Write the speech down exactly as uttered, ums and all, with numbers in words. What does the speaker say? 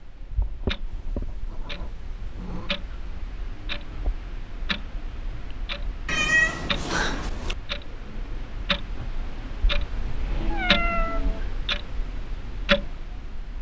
(no speech)